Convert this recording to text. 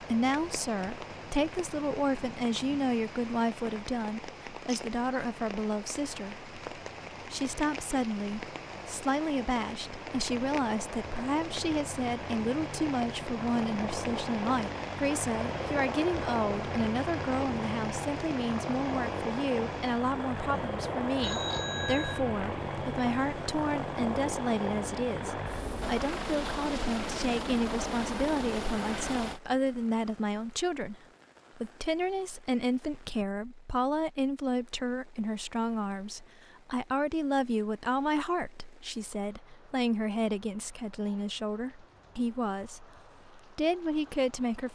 And now, sir, take this little orphan as you know your good wife would have done, as the daughter of her beloved sister." She stopped suddenly, slightly abashed, as she realized that perhaps she had said a little too much for one in her station in life. "Teresa, you are getting old, and another girl in the house simply means more work for you and a lot more problems for me. Therefore, with my heart torn and desolated as it is, I don't feel called upon to take any responsibility upon myself other than that of my own children." With tenderness and infant care, Paula enveloped her in her strong arms. "I already love you with all my heart," she said, laying her head against Catalina's shoulder. He was. Did what he could to make her